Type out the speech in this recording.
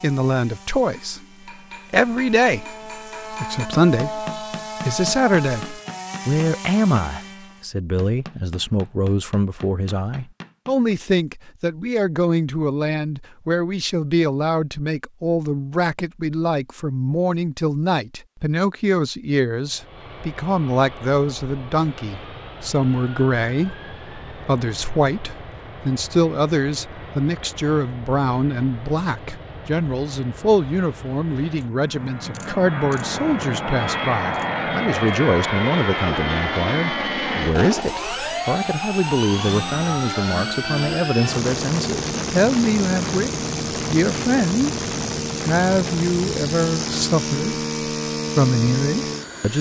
in the land of toys. Every day, except Sunday, is a Saturday. "Where am I?" said Billy, as the smoke rose from before his eye. "Only think that we are going to a land where we shall be allowed to make all the racket we like from morning till night." Pinocchio's ears become like those of a donkey. Some were gray, others white, and still others a mixture of brown and black. Generals in full uniform leading regiments of cardboard soldiers passed by. I was rejoiced when one of the company inquired, "Where is it?" For I could hardly believe they were founding these remarks upon the evidence of their senses. "Tell me, Lamp-wick, dear friend, have you ever suffered from an earache?"